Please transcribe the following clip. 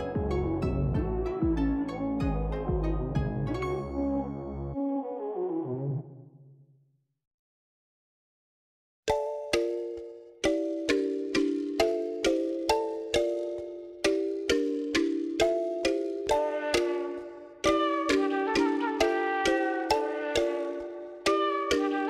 (no speech)